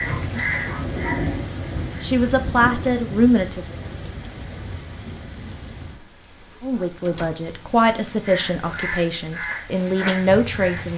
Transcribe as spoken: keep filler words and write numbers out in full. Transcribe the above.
She was a placid, ruminative weekly budget, quite a sufficient occupation in leaving no trace of